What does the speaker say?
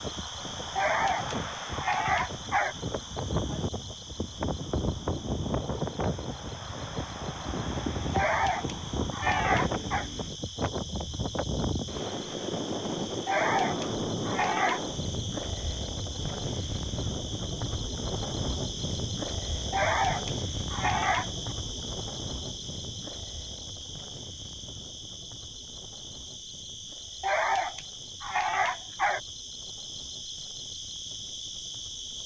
(no speech)